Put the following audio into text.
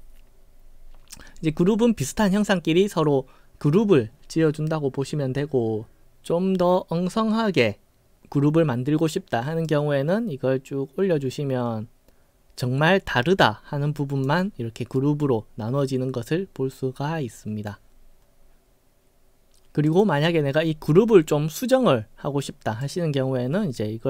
이제 그룹은 비슷한 형상끼리 서로 그룹을 지어준다고 보시면 되고, 좀 더 엉성하게 그룹을 만들고 싶다 하는 경우에는 이걸 쭉 올려주시면 정말 다르다 하는 부분만 이렇게 그룹으로 나눠지는 것을 볼 수가 있습니다. 그리고 만약에 내가 이 그룹을 좀 수정을 하고 싶다 하시는 경우에는 이제 이걸